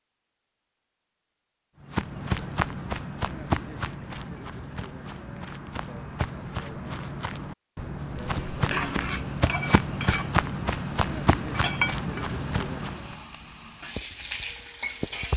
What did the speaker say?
(no speech)